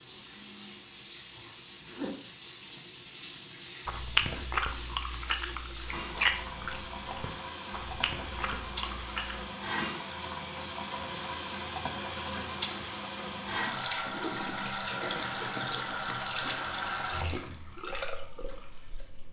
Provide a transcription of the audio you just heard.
(no speech)